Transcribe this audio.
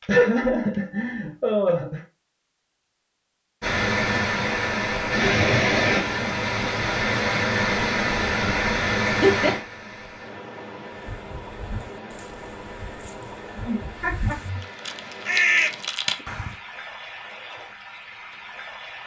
Oh,